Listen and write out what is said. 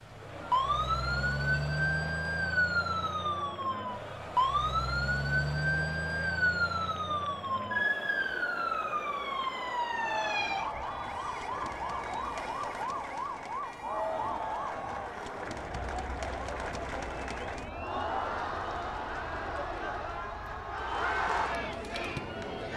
(no speech)